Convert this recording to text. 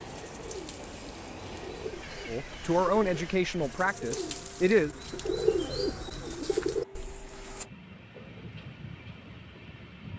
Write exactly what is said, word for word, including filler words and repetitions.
To our own educational practice, it is